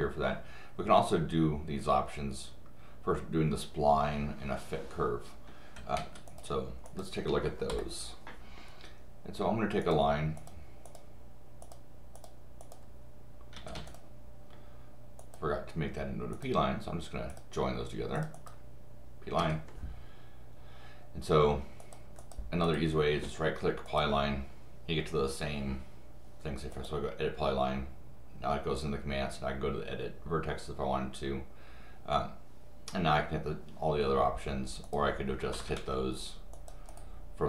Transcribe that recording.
for that. We can also do these options for doing the spline and a fit curve. So let's take a look at those. And so I'm going to take a line forgot to make that into a P line, so I'm just going to join those together. P line. And so another easy way is just right click polyline. You get to the same things. So I go edit polyline. Now it goes in the commands, and I can go to the edit vertex if I wanted to. And now I can hit all the other options, or I could have just hit those